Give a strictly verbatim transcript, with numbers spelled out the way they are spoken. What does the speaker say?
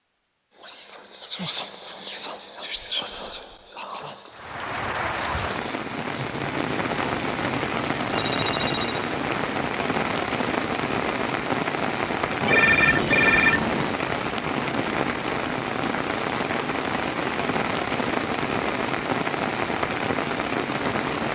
(no speech)